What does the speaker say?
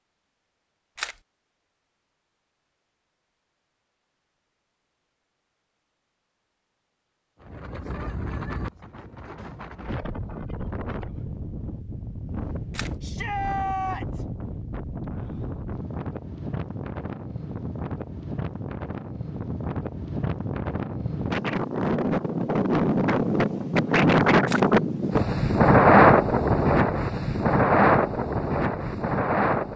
(no speech)